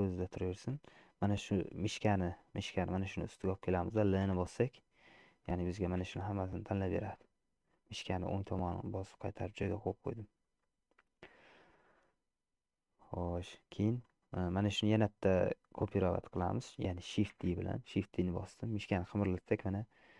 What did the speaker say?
o'zida turaversin. Mana shu mishkani mana shuni ustiga olib kelamiz. L-ni bossak, ya'ni bizga mana shuni hammasini tanlab beradi. Mishkani o'ng tomonini bosib qaytarib joyga qo'yib qo'ydim. Xo'sh, keyin mana shuni yana bitta kopirovat qilamiz, ya'ni Shift D bilan. Shift D ni bosdim. Mishkani qimirlatsak, mana